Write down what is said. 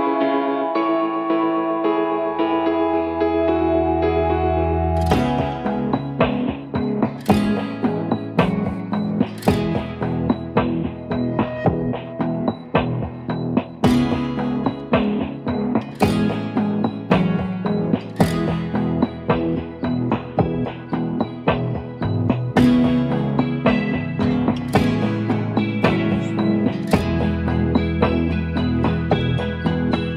(no speech)